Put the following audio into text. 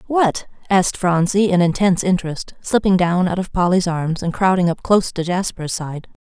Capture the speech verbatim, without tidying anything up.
"What?" asked Phronsie in intense interest, slipping down out of Polly's arms and crowding up close to Jasper's side.